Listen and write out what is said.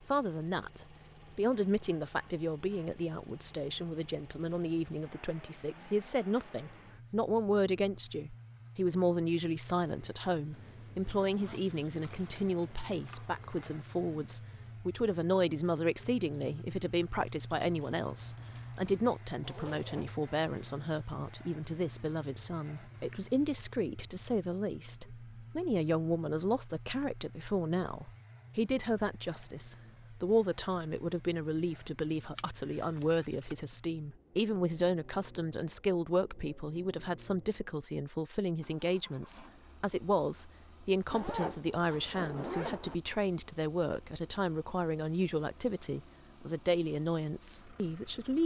Farther than that, beyond admitting the fact of your being at the Outwood station with a gentleman on the evening of the 26th, he has said nothing, not one word against you. He was more than usually silent at home, employing his evenings in a continual pace backwards and forwards, which would have annoyed his mother exceedingly if it had been practised by anyone else, and did not tend to promote any forbearance on her part, even to this beloved son. It was indiscreet, to say the least. Many a young woman has lost her character before now. He did her that justice, though all the time it would have been a relief to believe her utterly unworthy of his esteem. Even with his own accustomed and skilled work-people, he would have had some difficulty in fulfilling his engagements. As it was, the incompetence of the Irish hands, who had to be trained to their work at a time requiring unusual activity, was a daily annoyance. He that should leave